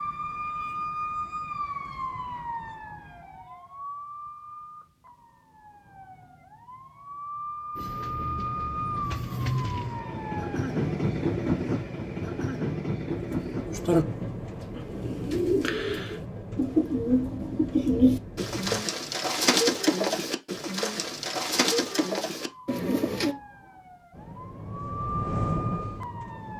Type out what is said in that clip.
Para.